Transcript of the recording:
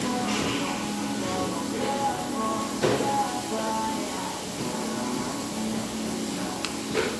(no speech)